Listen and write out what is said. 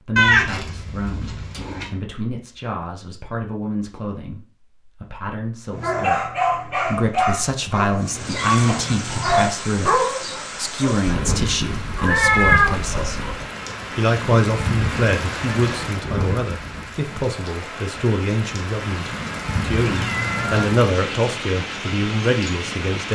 The man's mouth was thrown, and between its jaws was part of a woman's clothing, a patterned silk skirt, gripped with such violence that the iron teeth had pressed through it, skewering its tissue in a score of places. He likewise often fled if he would some time or other, if possible, restore the ancient government, Tioni, and another at Ostia, to be in readiness against